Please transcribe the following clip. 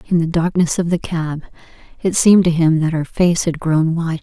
In the darkness of the cab, it seemed to him that her face had grown white